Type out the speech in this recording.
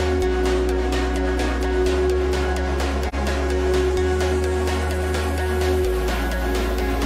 (no speech)